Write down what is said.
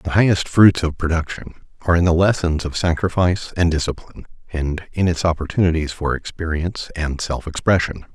The highest fruits of production are in the lessons of sacrifice and discipline, and in its opportunities for experience and self-expression.